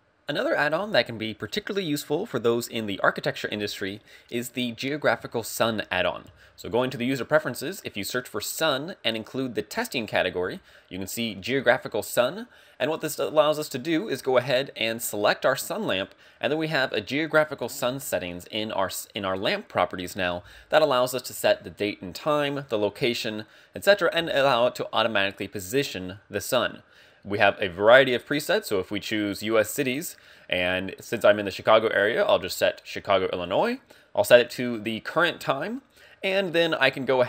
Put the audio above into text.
Another add-on that can be particularly useful for those in the architecture industry is the Geographical Sun add-on. So going to the user preferences, if you search for Sun and include the testing category, you can see Geographical Sun. And what this allows us to do is go ahead and select our sun lamp, and then we have a Geographical Sun settings in our lamp properties now that allows us to set the date and time, the location, etc., and allow it to automatically position the sun. We have a variety of presets, so if we choose US cities, and since I'm in the Chicago area, I'll just set Chicago, Illinois. I'll set it to the current time, and then I can go